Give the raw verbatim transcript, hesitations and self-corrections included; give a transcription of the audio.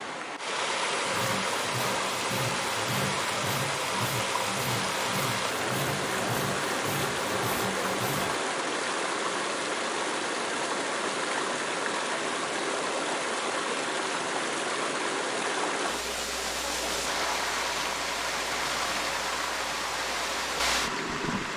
(no speech)